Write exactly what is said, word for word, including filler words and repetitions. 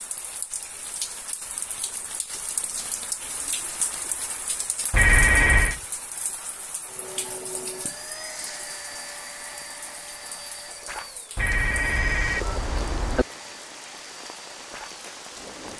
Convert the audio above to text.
(no speech)